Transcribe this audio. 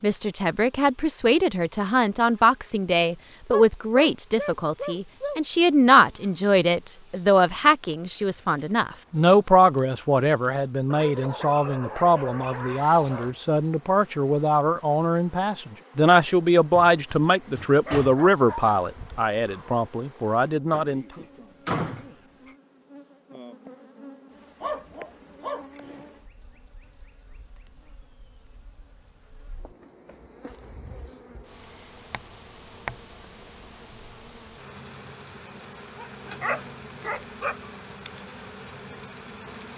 Mr. Tebrick had persuaded her to hunt on Boxing Day, but with great difficulty, and she had not enjoyed it, though of hacking she was fond enough. No progress whatever had been made in solving the problem of the islander's sudden departure without her owner and passenger. "Then I shall be obliged to make the trip with a river pilot," I added promptly, for I did not intend.